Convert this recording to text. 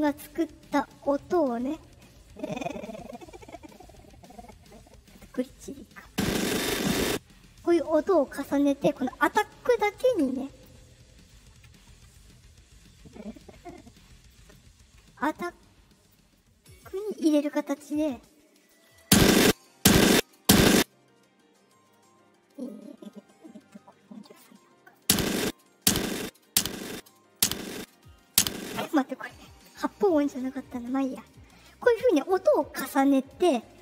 が作った音をね、グリッチでいいか。こういう音を重ねて、このアタックだけにね、アタックに入れる形で、待って、これ発砲音じゃなかったな。まあいいや。こういう風に音を重ねて、